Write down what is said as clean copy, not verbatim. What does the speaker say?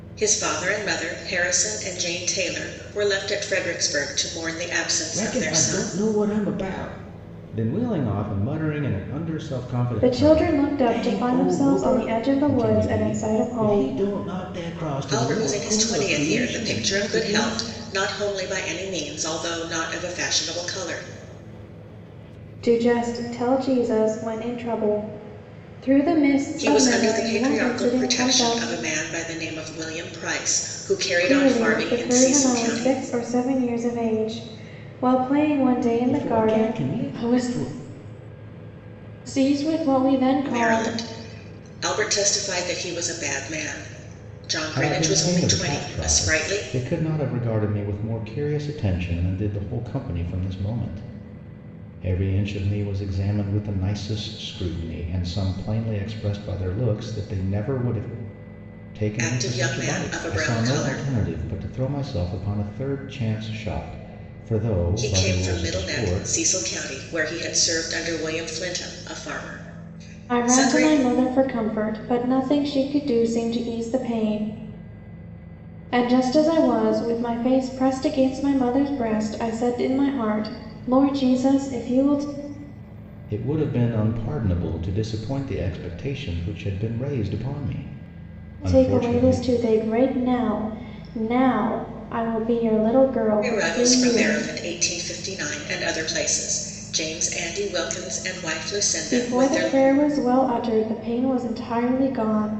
His father and mother, Harrison and Jane Taylor, were left at Fredericksburg to mourn the absence of their son. I don't know what I'm about. Then wheeling off and muttering in an self-confident The children looked up to find themselves on the edge of the woods and in sight of home. Albert was in his 20th year, the picture of good health, not homely by any means, although not of a fashionable color. To just tell Jesus when in trouble. Through the mists he was under the patriarchal protection of a man by the name of William Price, who carried on farming in Cecil County. 6 or 7 years of age. While playing one day in the garden, I was seized with what we then called Maryland. Albert testified that he was a bad man. John Greenwich was only 20, a sprightly. They could not have regarded me with more curious attention than did the whole company from this moment. Every inch of me was examined with the nicest scrutiny, and some plainly expressed by their looks that they never would have taken me for such a bite. I saw no alternative but to throw myself upon a third chance shot. For though he came from Middle Neck, Cecil County, where he had served under William Flintham, a farmer. I ran to my mother for comfort, but nothing she could do seemed to ease the pain. And just as I was, with my face pressed against my mother's breast, I said in my heart, Lord Jesus, if you will... It would have been unpardonable to disappoint the expectations which had been raised upon me. Take away this toothache right now. Now. I will be your little girl. Arrivals from Maryland, 1859, and other places. James Andy Wilkins and wife Lucinda. Before the prayer was well uttered, the pain was entirely gone.